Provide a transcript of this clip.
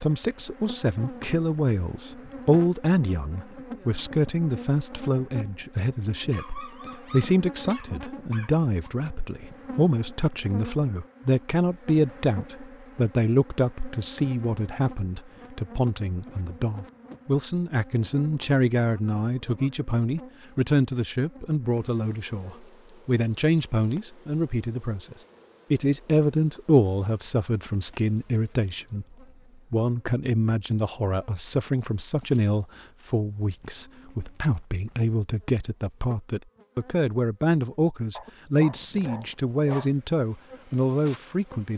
Some 6 or 7 killer whales, old and young, were skirting the fast flow edge ahead of the ship. They seemed excited and dived rapidly, almost touching the floe. There cannot be a doubt that they looked up to see what had happened to Ponting and the dog. Wilson, Atkinson, Cherrygard and I took each a pony, returned to the ship and brought a load ashore. We then changed ponies and repeated the process. It is evident all have suffered from skin irritation. One can imagine the horror of suffering from such an ill for weeks without being able to get at the part that occurred where a band of orcas laid siege to whales in tow, and although frequently